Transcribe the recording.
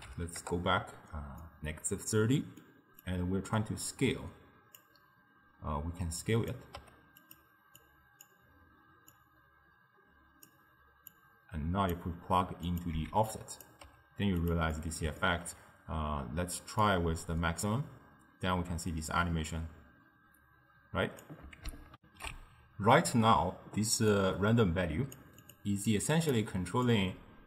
let's go back, -30, and we're trying to scale. We can scale it, and now if we plug into the offset, then you realize this effect. Let's try with the maximum, then we can see this animation, right? Right now, this random value is essentially controlling